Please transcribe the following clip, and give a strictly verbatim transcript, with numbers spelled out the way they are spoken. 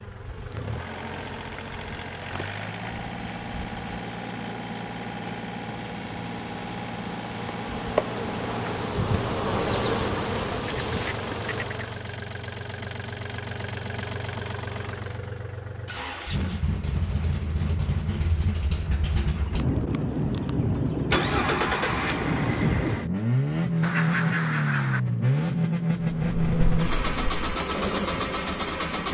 (no speech)